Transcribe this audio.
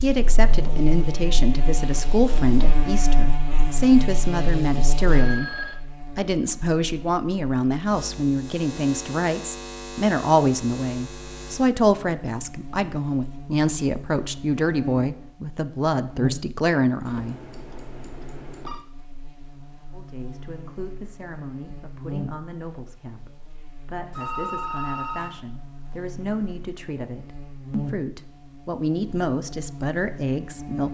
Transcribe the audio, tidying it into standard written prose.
He had accepted an invitation to visit a school friend at Easter, saying to his mother magisterially, "I didn't suppose you'd want me around the house when you were getting things to rights. Men are always in the way. So I told Fred Bascom I'd go home with you." Nancy approached "you dirty boy" with a bloodthirsty glare in her eye. Days to include the ceremony of putting on the noble's cap. But as this has gone out of fashion, there is no need to treat of it. Fruit. What we need most is butter, eggs, milk,